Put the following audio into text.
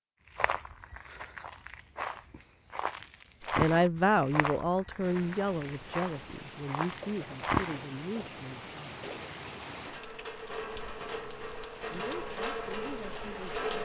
And I vow you will all turn yellow with jealousy when you see him putting a noose in his house. You don't think maybe that he was